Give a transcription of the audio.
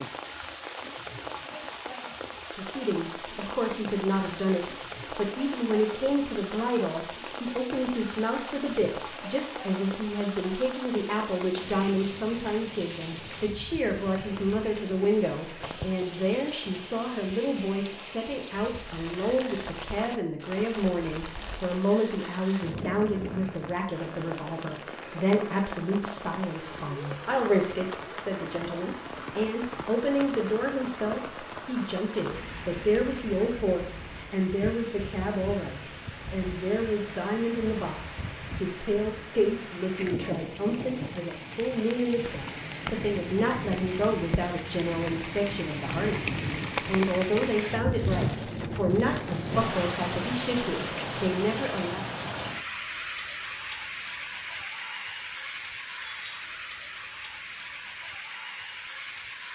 proceeding. Of course, he could not have done it, but even when it came to the bridle, he opened his mouth for the bit, just as if he had been taking the apple which Diamond sometimes gave him. The cheer brought his mother to the window, and there she saw her little boy setting out alone with the cab in the grey of morning. For a moment the alley resounded with the racket of the revolver. Then absolute silence followed. "I'll risk it," said the gentleman, and, opening the door himself, he jumped in. But there was the old horse, and there was the cab all right, and there was Diamond in the box, his pale face looking triumphant as a full moon in the twilight. But they would not let him go without a general inspection of the harness, and although they found it right, for not a buckle had to be shifted, they never allowed.